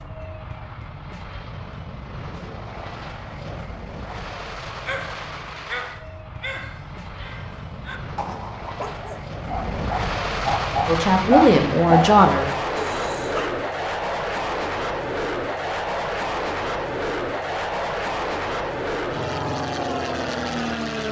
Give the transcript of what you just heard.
Which have William or a daughter.